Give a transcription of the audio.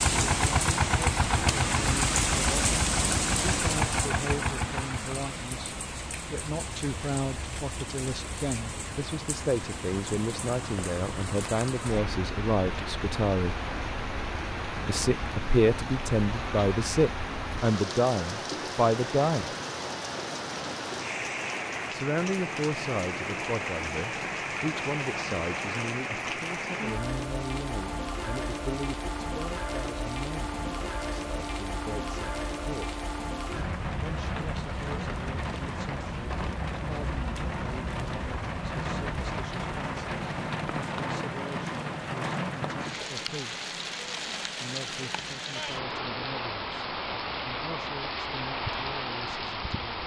But not too proud to pocket illicit gain. This was the state of things when Miss Nightingale and her band of nurses arrived at Scutari. The sick appear to be tended by the sick, and the dying by the dying. Surrounding the four sides of the quadrangle, each one of its sides was nearly a quarter of a mile long, and it was believed that 12,000 men in the great central court. When she was supposedly